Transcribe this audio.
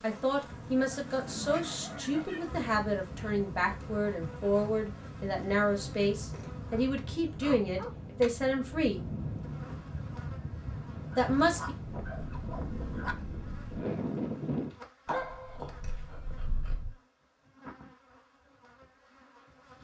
I thought he must have got so stupid with the habit of turning backward and forward in that narrow space that he would keep doing it if they set him free. That must be...